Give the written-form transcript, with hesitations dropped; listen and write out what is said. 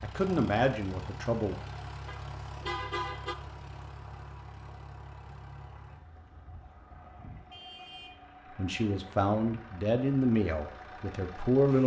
I couldn't imagine what the trouble. When she was found dead in the mail with her poor little